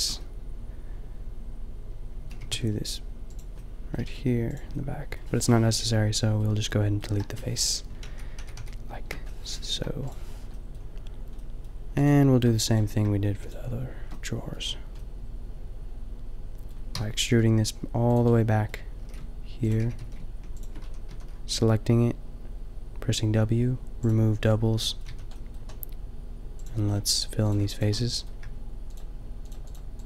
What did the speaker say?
connect to this right here in the back. But it's not necessary, so we'll just go ahead and delete the face like so. And we'll do the same thing we did for the other drawers by extruding this all the way back here, selecting it, pressing W, remove doubles, and let's fill in these faces.